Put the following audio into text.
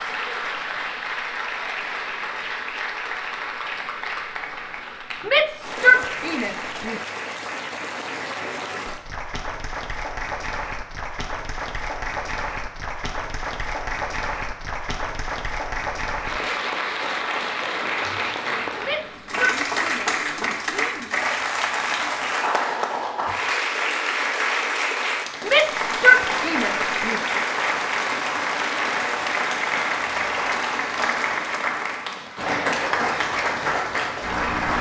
Mr. Penis.